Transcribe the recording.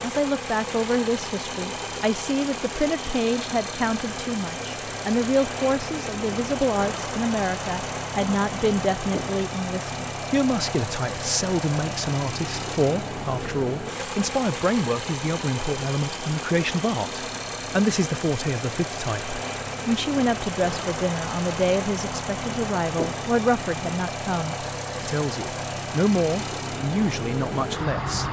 As I look back over this history, I see that the printed page had counted too much, and the real forces of the visible arts in America had not been definitely enlisted. Your muscular type seldom makes an artist, for, after all, inspired brain work is the other important element in the creation of art. And this is the forte of the fifth type. When she went up to dress for dinner on the day of his expected arrival, Lord Rufford had not come. He tells you, no more, and usually not much less.